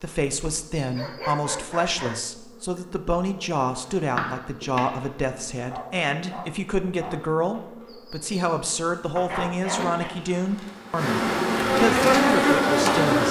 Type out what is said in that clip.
The face was thin, almost fleshless, so that the bony jaw stood out like the jaw of a death's head. And, if you couldn't get the girl, but see how absurd the whole thing is, Ronicky Doon? The third was still